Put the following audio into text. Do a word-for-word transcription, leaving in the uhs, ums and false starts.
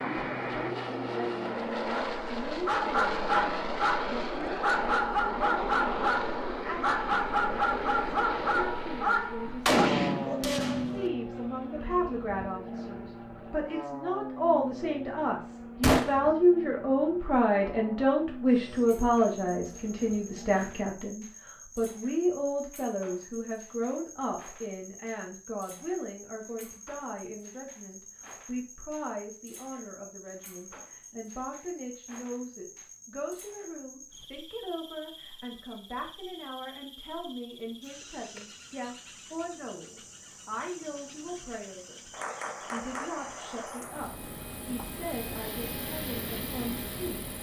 Thieves among the Pavlograd officers, but it's not all the same to us. You value your own pride and don't wish to apologize, continued the staff captain. But we old fellows who have grown up in, and, God willing, are going to die in the regiment, we prize the honor of the regiment, and Bogdanich knows it. Go to your room, think it over, and come back in an hour and tell me in his presence, yes or no. I know he will pray over it. He did not shut me up. He said I was having a fun sleep,